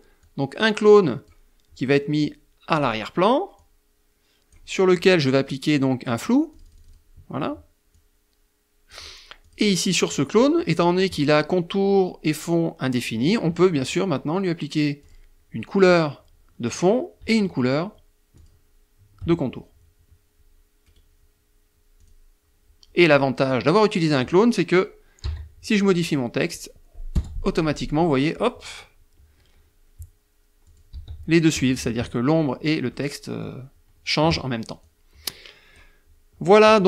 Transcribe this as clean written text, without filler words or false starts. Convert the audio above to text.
Donc un clone qui va être mis à l'arrière-plan, sur lequel je vais appliquer donc un flou, voilà. Et ici sur ce clone, étant donné qu'il a contour et fond indéfinis, on peut bien sûr maintenant lui appliquer une couleur de fond et une couleur de contour. Et l'avantage d'avoir utilisé un clone, c'est que si je modifie mon texte, automatiquement, vous voyez, hop, les deux suivent, c'est-à-dire que l'ombre et le texte changent en même temps. Voilà.